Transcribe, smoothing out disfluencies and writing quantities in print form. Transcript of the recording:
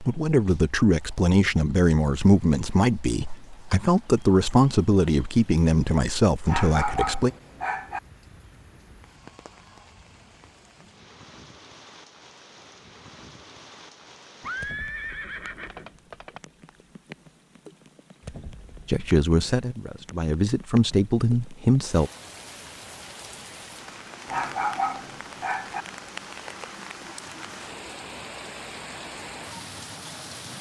But whatever the true explanation of Barrymore's movements might be, I felt that the responsibility of keeping them to myself until I could explain. Objections were set at rest by a visit from Stapleton himself.